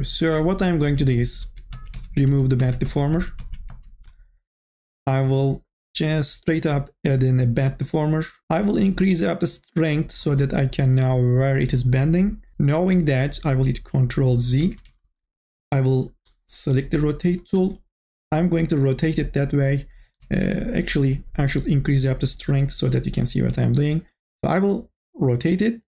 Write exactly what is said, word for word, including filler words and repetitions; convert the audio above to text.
So what I'm going to do is remove the bed deformer. I will just straight up add in a bed deformer. I will increase up the strength so that I can now where it is bending. Knowing that, I will hit control Z. I will select the rotate tool. I'm going to rotate it that way. Uh, actually, I should increase up the strength so that you can see what I'm doing. So I will rotate it